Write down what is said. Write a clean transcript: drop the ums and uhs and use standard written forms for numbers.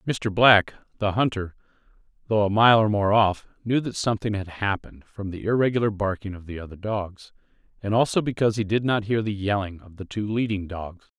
Mr. Black, the hunter, though a mile or more off, knew that something had happened from the irregular barking of the other dogs, and also because he did not hear the yelling of the two leading dogs.